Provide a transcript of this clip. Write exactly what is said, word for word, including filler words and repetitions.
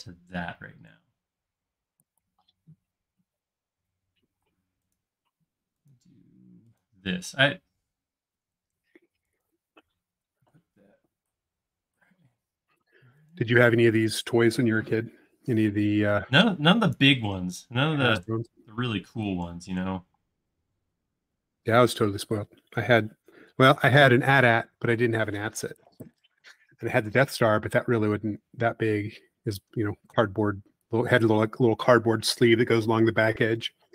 to that right now. Do this. I Did you have any of these toys when you were a kid? Any of the uh none, none of the big ones, none of the, the really cool ones, you know. Yeah, I was totally spoiled. I had, well, I had an A T A T, but I didn't have an A T S I T. And I had the Death Star, but that really wasn't that big. Is, you know, cardboard. Had a little, like, little cardboard sleeve that goes along the back edge.